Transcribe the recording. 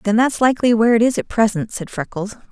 "Then that's likely where it is at present," said Freckles.